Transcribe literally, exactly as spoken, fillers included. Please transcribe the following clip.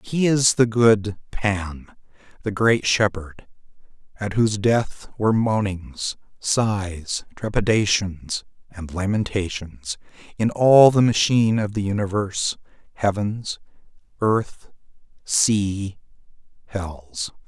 He is the good Pan, the great shepherd, at whose death were moanings, sighs, trepidations, and lamentations in all the machine of the universe, heavens, earth, sea, hells.